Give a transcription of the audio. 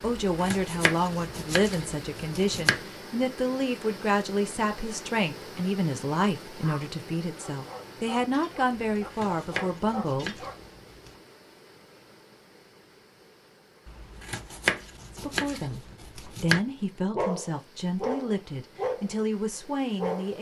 Ojo wondered how long one could live in such a condition, and if the leaf would gradually sap his strength and even his life in order to feed itself. They had not gone very far before Bungle was before them. Then he felt himself gently lifted until he was swaying in the